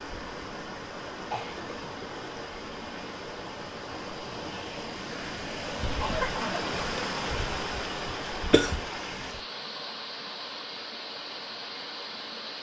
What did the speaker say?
(no speech)